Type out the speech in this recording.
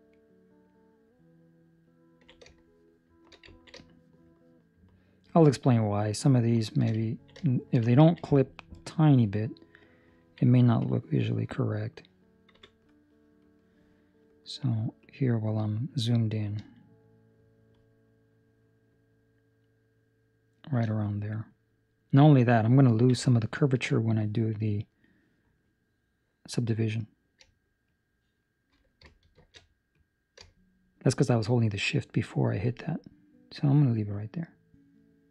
I'll explain why. Some of these, maybe, if they don't clip a tiny bit, it may not look visually correct. So here, while I'm zoomed in, right around there. Not only that, I'm going to lose some of the curvature when I do the subdivision. That's because I was holding the shift before I hit that. So I'm going to leave it right there.